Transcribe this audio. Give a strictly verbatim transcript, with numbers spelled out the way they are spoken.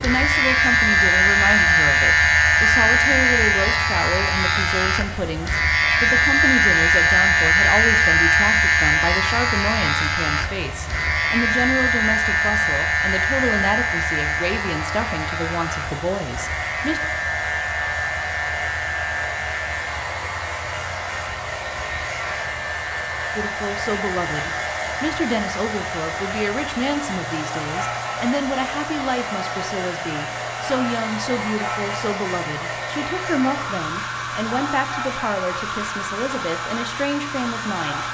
The nice little company dinner reminded her of it. The solitary little roast fowl and the preserves and puddings. But the company dinners at Downport had always been detracted from by the sharp annoyance in Cam's face, and the general domestic bustle, and the total inadequacy of gravy and stuffing to the wants of the boys. Mister Beautiful, so beloved. Mister Dennis Oglethorpe would be a rich man some of these days, and then what a happy life must Priscilla's be. So young, so beautiful, so beloved. She took her muff then, and went back to the parlor to kiss Miss Elizabeth in a strange frame of mind.